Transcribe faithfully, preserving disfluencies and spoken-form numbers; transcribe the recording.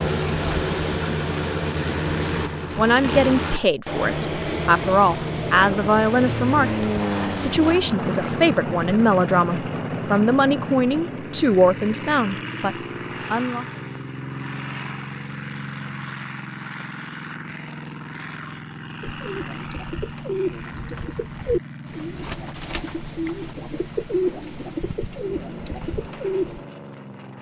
when I'm getting paid for it. After all, as the violinist remarked, the situation is a favorite one in melodrama, from the money coining to orphans down, but unlucky.